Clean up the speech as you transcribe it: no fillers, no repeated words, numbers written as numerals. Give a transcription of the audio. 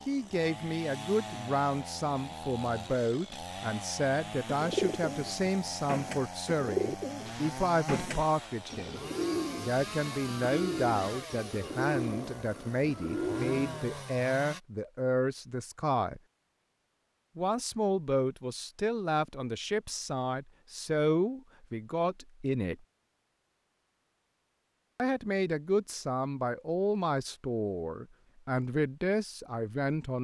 He gave me a good round sum for my boat and said that I should have the same sum for Surrey if I would part with him. There can be no doubt that the hand that made it made the air, the earth, the sky. One small boat was still left on the ship's side, so we got in it. I had made a good sum by all my store, and with this I went on